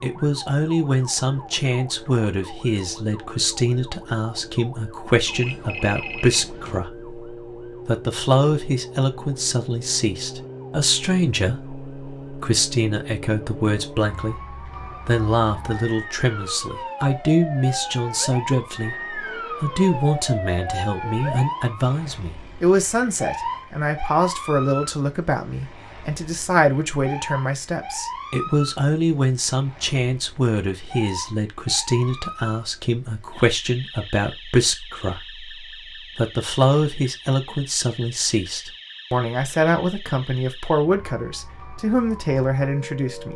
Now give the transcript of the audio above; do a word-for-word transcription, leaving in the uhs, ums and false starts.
It was only when some chance word of his led Christina to ask him a question about Biskra that the flow of his eloquence suddenly ceased. "A stranger?" Christina echoed the words blankly, then laughed a little tremulously. "I do miss John so dreadfully. I do want a man to help me and advise me." It was sunset, and I paused for a little to look about me, and to decide which way to turn my steps. It was only when some chance word of his led Christina to ask him a question about Biskra that the flow of his eloquence suddenly ceased. Morning I set out with a company of poor woodcutters, to whom the tailor had introduced me.